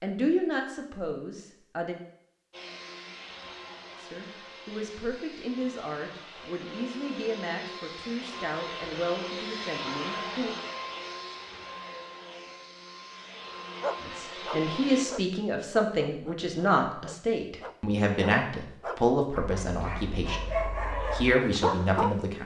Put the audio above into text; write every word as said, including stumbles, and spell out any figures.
And do you not suppose a dancer who is perfect in his art would easily be a match for two stout and well-to-do gentlemen who... And he is speaking of something which is not a state. We have been active, full of purpose and occupation. Here we shall be nothing of the kind.